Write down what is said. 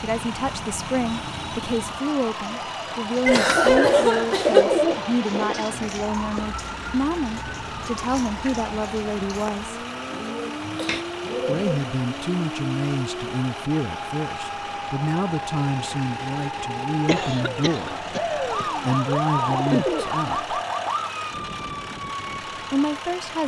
As he touched the spring, the case flew open, revealing a sweet little face that needed not Elsie's low murmured "Mama" to tell him who that lovely lady was. Ray had been too much amazed to interfere at first, but now the time seemed right to reopen the door and drive the lynx out. When my first husband